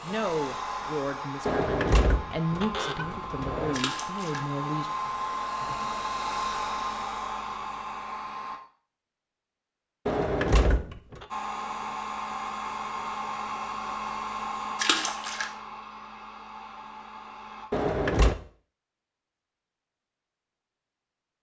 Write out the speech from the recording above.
No, roared Mr. Hunter, and Newt darted from the room, followed more leisurely.